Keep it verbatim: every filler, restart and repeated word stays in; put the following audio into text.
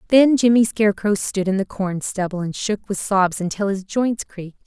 Then Jimmy Scarecrow stood in the corn stubble and shook with sobs until his joints creaked.